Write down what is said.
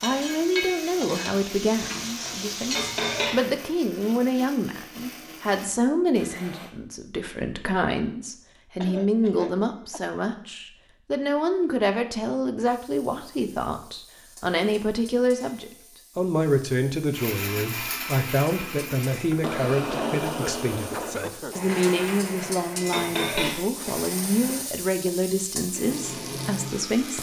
I really don't know how it began, but the king, when a young man, had so many sentiments of different kinds, and he mingled them up so much, that no one could ever tell exactly what he thought on any particular subject. On my return to the drawing room, I found that the Mahima current had expended itself. Is the meaning of this long line of people following you at regular distances? Asked the Sphinx.